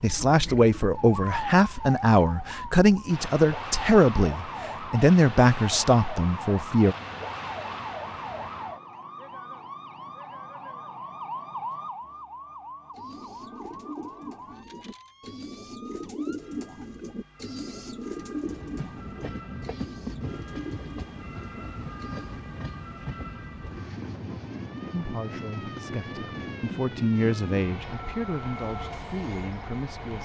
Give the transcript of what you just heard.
They slashed away for over half an hour, cutting each other terribly, and then their backers stopped them for fear. Impartial, skeptical, and 14 years of age, appear to have indulged freely in promiscuous